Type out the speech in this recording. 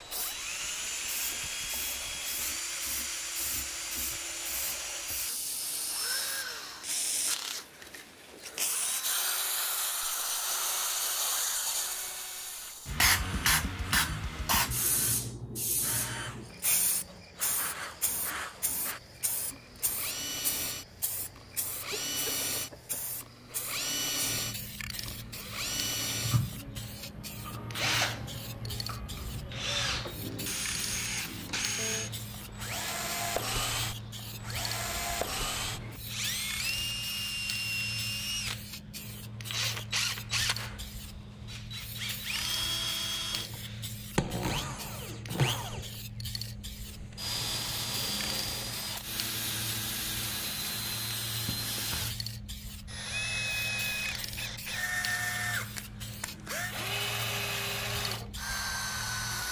(no speech)